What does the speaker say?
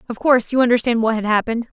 Of course, you understand what had happened.